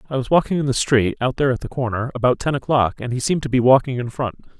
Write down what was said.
I was walking in the street, out there at the corner, about 10 o'clock, and he seemed to be walking in front.